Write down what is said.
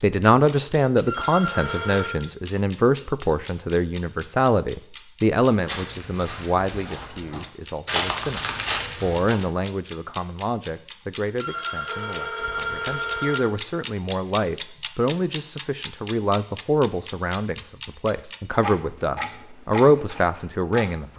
They did not understand that the content of notions is in inverse proportion to their universality. The element which is the most widely diffused is also the thinnest, or, in the language of the common logic, the greater the extension, the less the comprehension. Here there was certainly more light, but only just sufficient to realize the horrible surroundings of the place, and covered with dust. A rope was fastened to a ring in the